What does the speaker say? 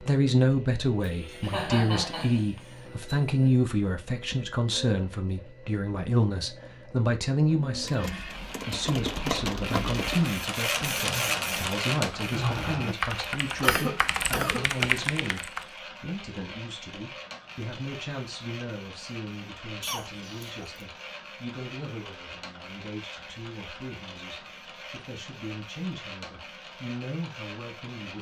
There is no better way, my dearest E, of thanking you for your affectionate concern for me during my illness than by telling you myself, as soon as possible, that I continue to get better. Charles Light and his companions passed through shortly on this morning. Later than it used to be. We have no chance, you know, of seeing between Sutton and Winchester. You go the other way and are engaged to 2 or 3 houses. If there should be any change, however, you know how welcome you would